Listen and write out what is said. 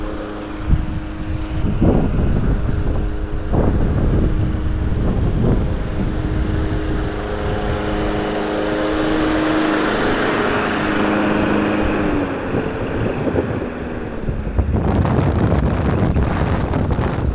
(no speech)